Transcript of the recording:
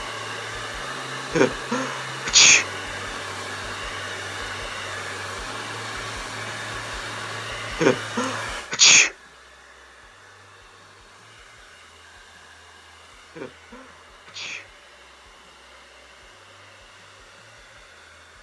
(no speech)